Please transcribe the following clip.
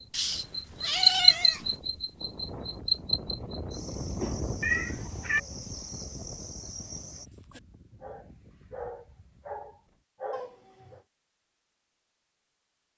(no speech)